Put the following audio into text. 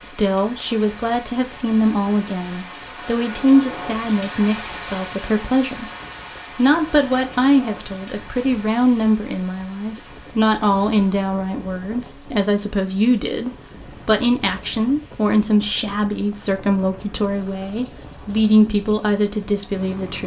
Still, she was glad to have seen them all again, though a tinge of sadness mixed itself with her pleasure. Not but what I have told a pretty round number in my life, not all in downright words, as I suppose you did, but in actions, or in some shabby circumlocutory way, leading people either to disbelieve the truth